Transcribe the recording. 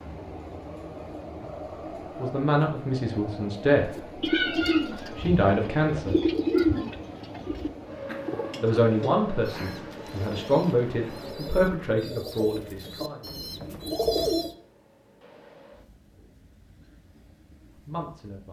was the manner of Mrs. Wilson's death. She died of cancer. There was only one person who had a strong motive for perpetrating a fraud of this kind. Months in advance.